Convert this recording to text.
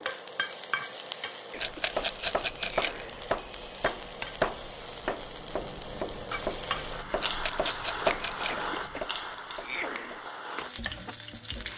(no speech)